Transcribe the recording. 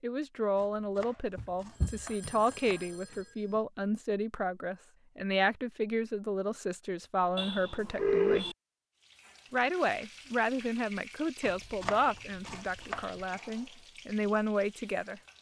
It was droll and a little pitiful to see tall Katie with her feeble, unsteady progress, and the active figures of the little sisters following her protectingly. "Right away, rather than have my coattails pulled off," answered Dr. Carr, laughing, and they went away together.